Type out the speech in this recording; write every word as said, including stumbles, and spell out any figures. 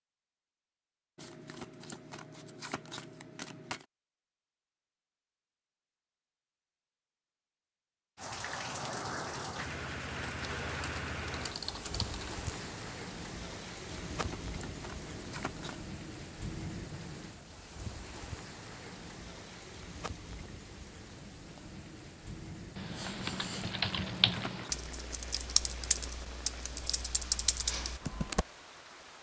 (no speech)